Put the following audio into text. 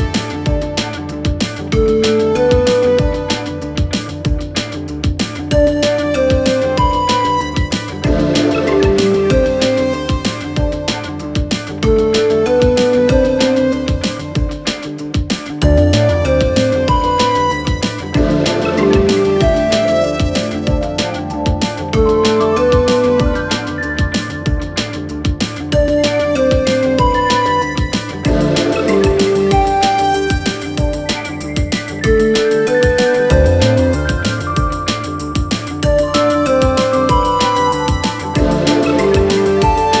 (no speech)